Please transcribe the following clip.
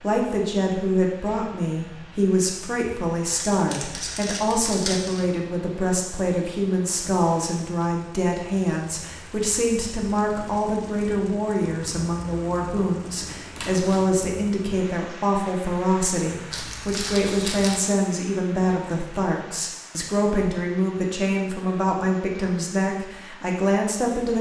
Like the gent who had brought me, he was frightfully starved, and also decorated with a breastplate of human skulls and dried dead hands, which seemed to mark all the greater warriors among the Warhoons, as well as to indicate their awful ferocity, which greatly transcends even that of the Tharks. Groping to remove the chain from about my victim's neck, I glanced up into the